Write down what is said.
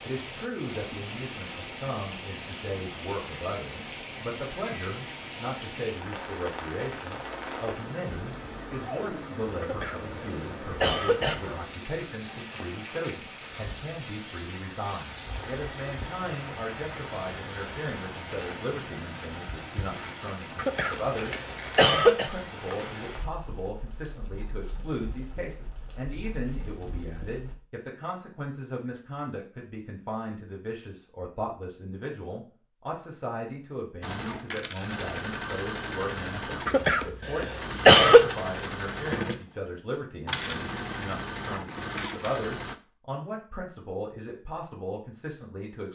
It is true that the amusement of some is the day's work of others, but the pleasure, not to say the useful recreation, of many is worth the labor of a few, provided the occupation is freely chosen, and can be freely resigned. Yet if mankind are justified in interfering with each other's liberty in things which do not concern the interests of others, on what principle is it possible consistently to exclude these cases? And even, it will be added, if the consequences of misconduct could be confined to the vicious or thoughtless individual, ought society to abandon to their own guidance those who are manifestly misfortunate, justified in interfering with each other's liberty in things which do not concern the interests of others? On what principle is it possible consistently to